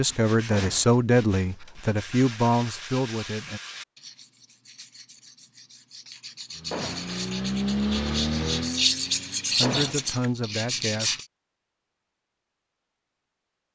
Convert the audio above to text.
discovered that is so deadly that a few bombs filled with it hundreds of tons of that gas